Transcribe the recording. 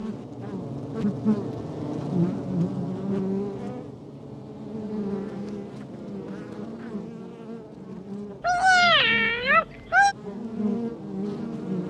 (no speech)